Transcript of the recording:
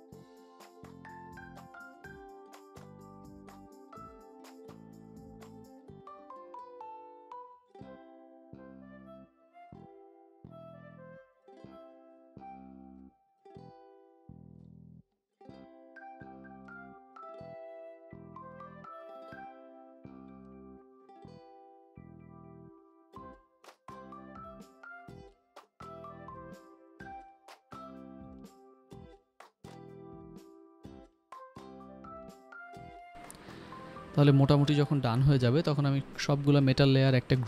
তাহলে মোটামুটি যখন ডান হয়ে যাবে তখন আমি সবগুলো মেটাল লেয়ার একটা